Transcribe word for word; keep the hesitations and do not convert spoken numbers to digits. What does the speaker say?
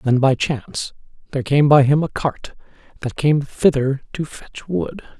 Then by chance there came by him a cart that came thither to fetch wood.